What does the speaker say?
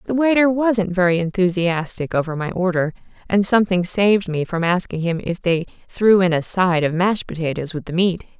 The waiter wasn't very enthusiastic over my order, and something saved me from asking him if they threw in a side of mashed potatoes with the meat.